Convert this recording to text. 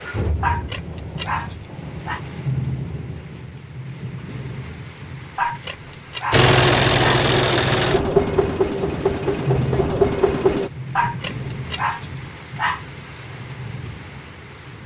(no speech)